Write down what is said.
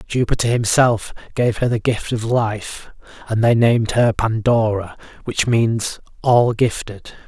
Jupiter himself gave her the gift of life, and they named her Pandora, which means all-gifted.